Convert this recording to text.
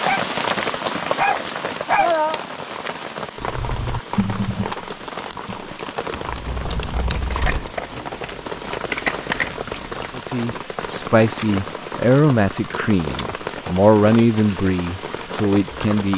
Voilà. Spicy, aromatic cream, more runny than brie, so it can be